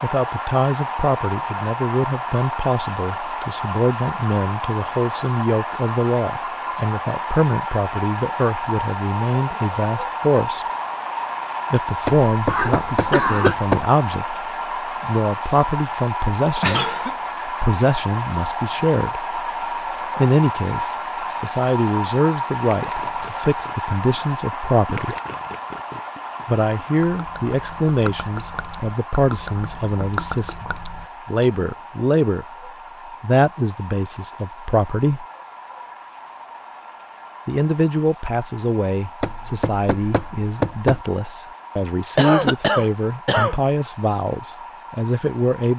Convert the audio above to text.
Without the ties of property it never would have been possible to subordinate men to the wholesome yoke of the law, and without permanent property the earth would have remained a vast forest. If the form cannot be separated from the object, nor property from possession, possession must be shared. In any case, society reserves the right to fix the conditions of property. But I hear the exclamations of the partisans of another system. Labor, labor, that is the basis of property. The individual passes away, society is deathless, as received with favor and pious vows, as if it were a